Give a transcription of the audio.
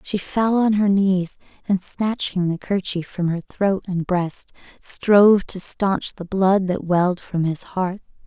She fell on her knees, and snatching the kerchief from her throat and breast, strove to staunch the blood that welled from his heart.